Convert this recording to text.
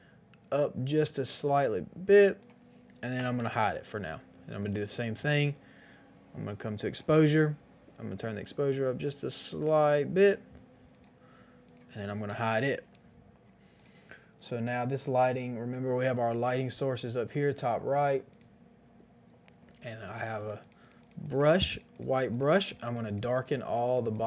up just a slightly bit, and then I'm going to hide it for now. And I'm going to do the same thing. I'm going to come to exposure. I'm going to turn the exposure up just a slight bit, and then I'm going to hide it. So now this lighting, remember we have our lighting sources up here, top right, and I have a brush, white brush. I'm going to darken all the